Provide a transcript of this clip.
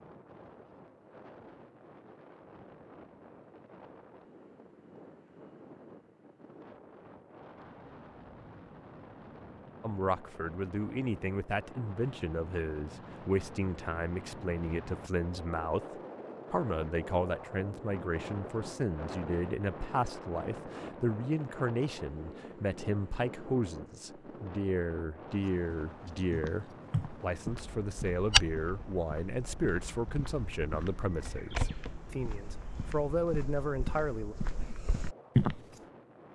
Rockford will do anything with that invention of his, wasting time explaining it to Flynn's mouth. Karma, they call that transmigration for sins you did in a past life. The reincarnation met him pike hoses. Dear, dear, dear. Licensed for the sale of beer, wine, and spirits for consumption on the premises. Athenians, for although it had never entirely